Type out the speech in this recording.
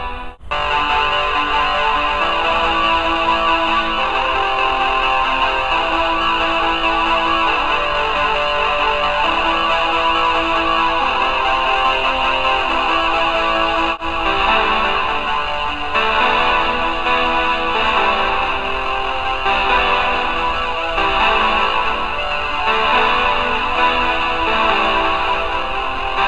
(no speech)